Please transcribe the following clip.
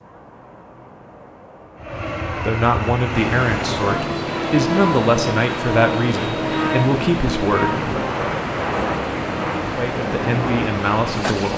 Though not one of the errant sort, is nonetheless a knight for that reason, and will keep his word, in spite of the envy and malice of the world.